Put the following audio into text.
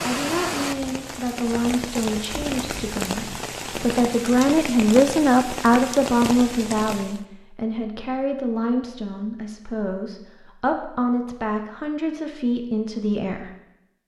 I do not mean that the limestone changed to granite, but that the granite had risen up out of the bottom of the valley, and had carried the limestone, I suppose, up on its back hundreds of feet into the air.